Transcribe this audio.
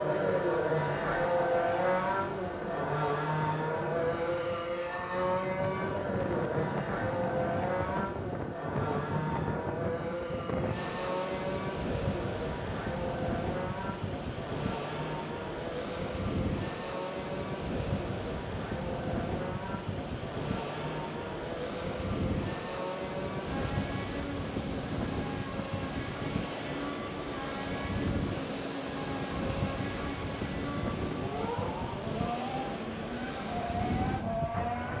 (no speech)